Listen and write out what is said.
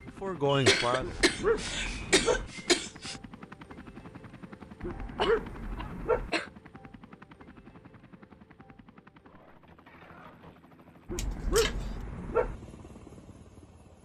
Before going farther.